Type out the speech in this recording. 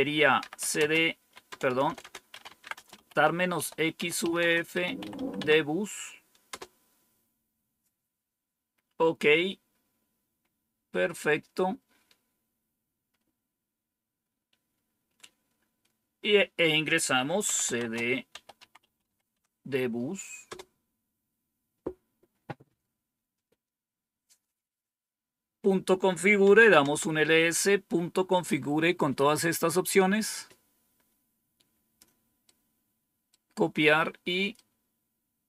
sería cd, perdón, tar menos xvf de bus. Ok, perfecto. E ingresamos cd de bus. Punto configure, damos un ls, punto configure con todas estas opciones. Copiar y